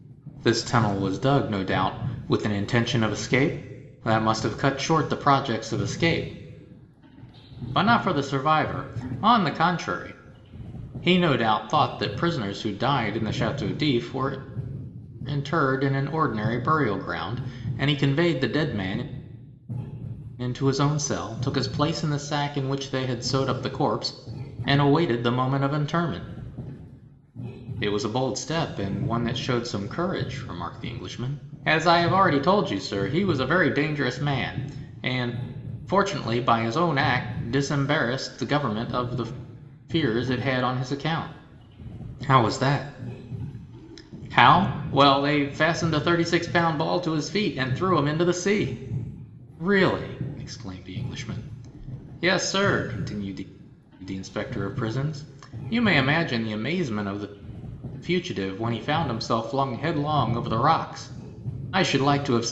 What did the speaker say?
This tunnel was dug, no doubt, with an intention of escape. That must have cut short the projects of escape. But not for the survivor. On the contrary. He no doubt thought that prisoners who died in the Chateau d'If were interred in an ordinary burial ground, and he conveyed the dead man into his own cell, took his place in the sack in which they had sewed up the corpse, and awaited the moment of interment. It was a bold step, and one that showed some courage, remarked the Englishman. As I have already told you, sir, he was a very dangerous man, and, fortunately, by his own act, disembarrassed the government of the fears it had on his account. How was that? How? Well, they fastened a 36-pound ball to his feet and threw him into the sea. Really? Exclaimed the Englishman. Yes, sir, continued the inspector of prisons. You may imagine the amazement of the fugitive when he found himself flung headlong over the rocks. I should like to have